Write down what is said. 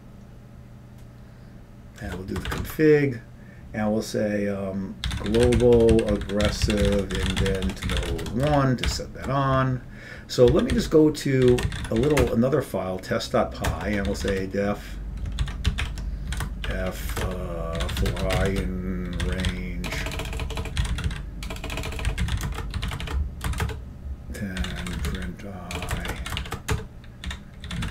And we'll do the config, and we'll say global aggressive indent node 1 to set that on. So let me just go to another file, test.py, and we'll say def f fly in range 10 print I